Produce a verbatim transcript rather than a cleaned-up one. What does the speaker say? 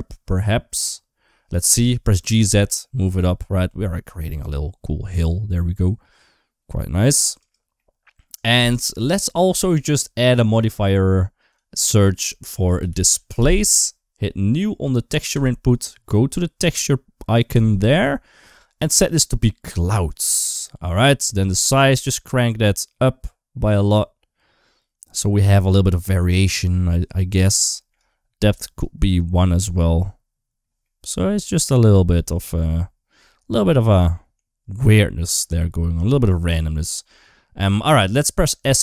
perhaps. Let's see, press G Z, move it up, right? We are creating a little cool hill. There we go. Quite nice. And let's also just add a modifier, search for displace, hit new on the texture input, go to the texture icon there, and set this to be clouds. All right, then the size, just crank that up by a lot. So we have a little bit of variation, I, I guess. Depth could be one as well. So it's just a little bit of a little bit of a weirdness there going on, a little bit of randomness. Um, all right, let's press S